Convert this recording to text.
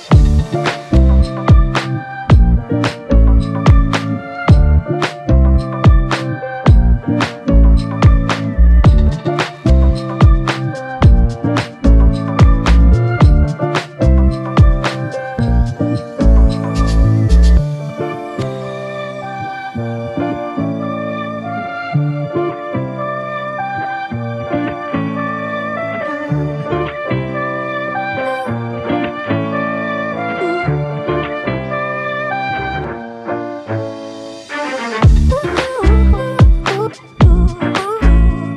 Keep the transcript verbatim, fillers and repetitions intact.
(no speech)